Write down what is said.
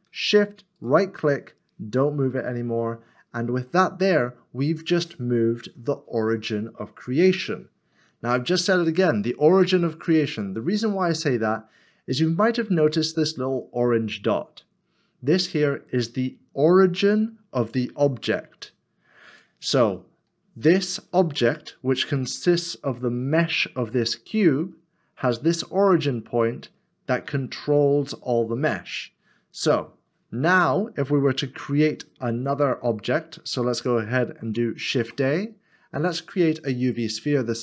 Shift, right click, don't move it anymore. And with that there, we've just moved the origin of creation. Now I've just said it again, the origin of creation. The reason why I say that is you might have noticed this little orange dot. This here is the origin of the object. So this object, which consists of the mesh of this cube, has this origin point that controls all the mesh. So now if we were to create another object, so let's go ahead and do Shift A, and let's create a UV sphere this